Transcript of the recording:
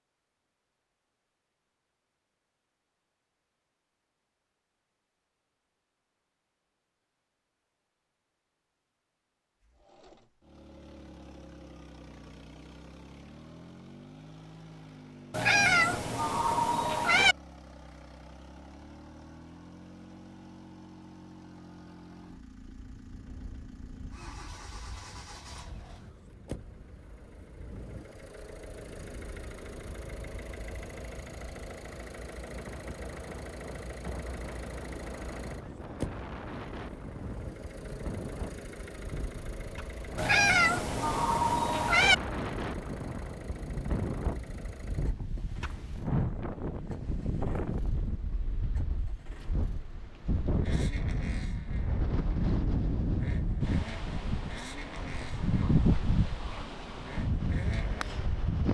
(no speech)